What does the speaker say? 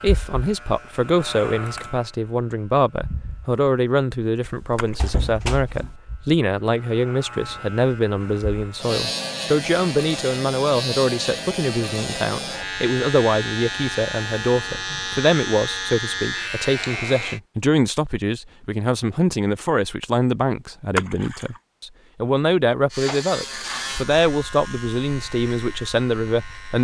If, on his part, Fragoso, in his capacity of wandering barber, had already run through the different provinces of South America, Lina, like her young mistress, had never been on Brazilian soil. Though João, Benito and Manuel had already set foot in a Brazilian town, it was otherwise with Yaquita and her daughter. For them it was, so to speak, a taking possession. During the stoppages, we can have some hunting in the forest which line the banks, added Benito. It will no doubt rapidly develop, for there will stop the Brazilian steamers which ascend the river, and